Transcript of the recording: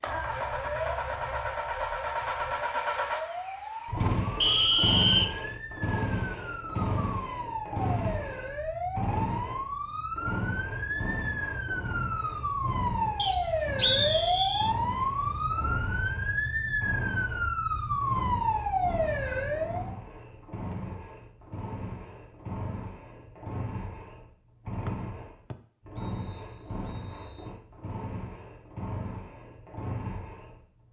(no speech)